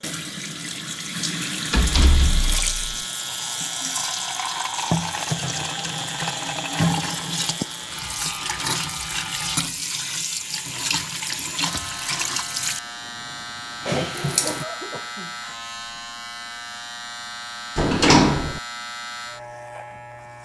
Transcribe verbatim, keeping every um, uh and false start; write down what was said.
(no speech)